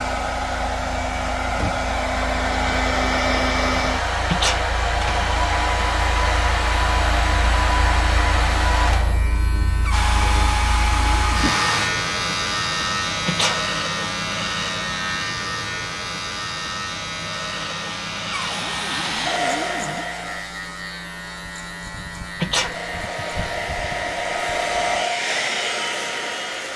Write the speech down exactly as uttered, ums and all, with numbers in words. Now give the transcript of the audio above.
(no speech)